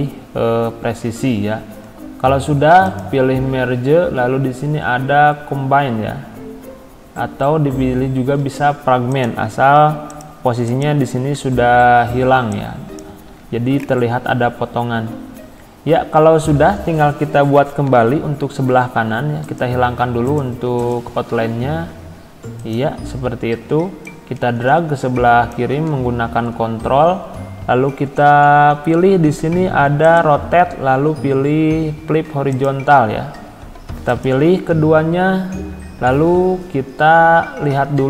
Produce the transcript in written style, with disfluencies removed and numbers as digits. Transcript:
presisi ya. Kalau sudah, pilih merge, lalu di sini ada combine ya, atau dipilih juga bisa fragment, asal posisinya di sini sudah hilang ya, jadi terlihat ada potongan ya. Kalau sudah, tinggal kita buat kembali untuk sebelah kanan ya. Kita hilangkan dulu untuk outline-nya ya, seperti itu. Kita drag ke sebelah kiri menggunakan kontrol. Lalu kita pilih di sini ada rotate, lalu pilih flip horizontal ya. Kita pilih keduanya, lalu kita lihat dulu